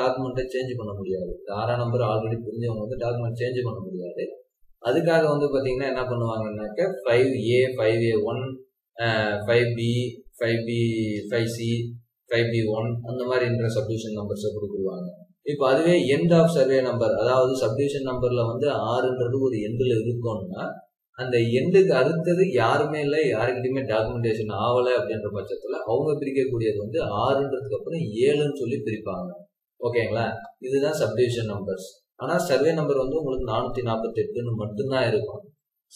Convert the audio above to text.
டாக்குமெண்ட்டை சேஞ்ச் பண்ண முடியாது. 6ஆம் நம்பர் ஆல்ரெடி புரிஞ்சவங்க வந்து டாக்குமெண்ட் சேஞ்ச் பண்ண முடியாது. அதுக்காக வந்து பார்த்தீங்கன்னா என்ன பண்ணுவாங்கன்னாக்க 5A 5A1 5B 5B 5C 5B1 அந்த மாதிரின்ற சப்டிவிஷன் நம்பர்ஸை கொடுத்துருவாங்க. இப்போ அதுவே எண்ட் ஆஃப் சர்வே நம்பர், அதாவது சப்டிவிஷன் நம்பர்ல வந்து 6ன்றது ஒரு எண்டில் இருக்கணும்னா அந்த எண்டுக்கு அடுத்தது யாருமே இல்லை, யாருக்கிட்டையுமே டாக்குமெண்டேஷன் ஆகலை அப்படின்ற பட்சத்தில் அவங்க பிரிக்கக்கூடியது வந்து 6ன்றதுக்கு அப்புறம் 7ன்னு சொல்லி பிரிப்பாங்க. ஓகேங்களா, இதுதான் சப்டிவிஷன் நம்பர்ஸ். ஆனால் சர்வே நம்பர் வந்து உங்களுக்கு 448ன்னு மட்டும்தான் இருக்கும்.